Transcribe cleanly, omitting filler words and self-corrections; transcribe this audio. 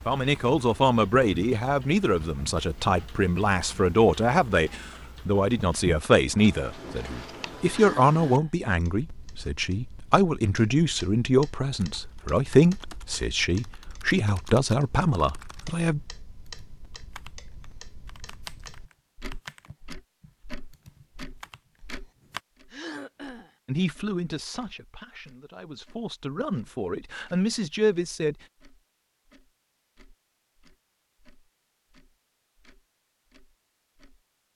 Farmer Nichols or Farmer Brady have neither of them such a tight prim lass for a daughter, have they? Though I did not see her face, neither, said he. If your honour won't be angry, said she, I will introduce her into your presence, for I think, says she outdoes our Pamela. I have... And he flew into such a passion that I was forced to run for it, and Mrs. Jervis said,